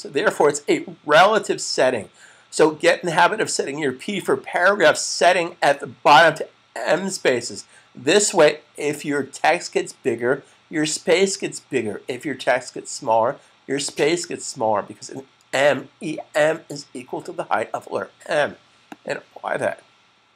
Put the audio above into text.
So therefore, it's a relative setting. So get in the habit of setting your P for paragraph setting at the bottom to M spaces. This way, if your text gets bigger, your space gets bigger. If your text gets smaller, your space gets smaller, because in M, EM is equal to the height of letter M. And apply that.